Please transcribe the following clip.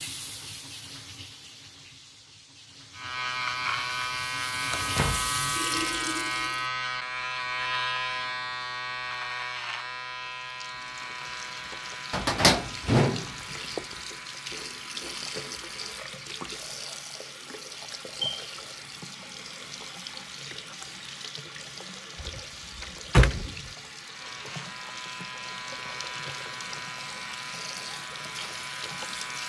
(no speech)